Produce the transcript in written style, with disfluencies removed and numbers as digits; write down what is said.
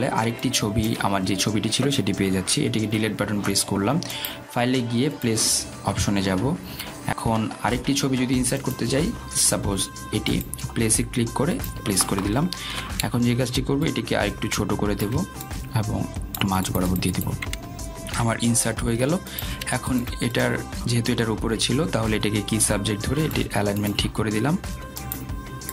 আরেকটি ছবি আমার যে ছবিটি ছিল সেটি পেয়ে যাচ্ছি। এটিকে ডিলিট বাটন প্রেস করলাম, ফাইলে গিয়ে প্লেস অপশনে যাব। এখন আরেকটি ছবি যদি ইনসার্ট করতে যাই, সাপোজ এটি, প্লেসে ক্লিক করে প্লেস করে দিলাম। এখন যে কাজটি করব, এটিকে আরেকটু ছোট করে দেব এবং মাঝ বরাবর দিয়ে দেব। আমার ইনসার্ট হয়ে গেল। এখন যেহেতু এটার উপরে ছিল, তাহলে এটাকে কি সাবজেক্ট ধরে এটির অ্যালাইনমেন্ট ঠিক করে দিলাম।